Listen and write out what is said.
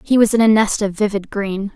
He was in a nest of vivid green.